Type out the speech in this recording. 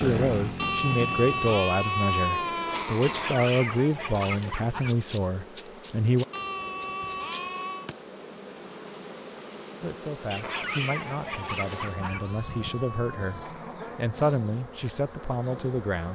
she arose, she made great dole out of measure, the which sorrow grieved Balin passingly sore, and he went so fast he might not take it out of her hand unless he should have hurt her. And suddenly she set the pommel to the ground,